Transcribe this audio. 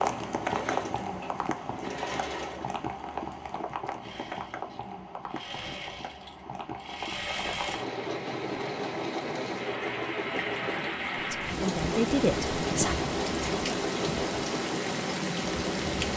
And then they did it.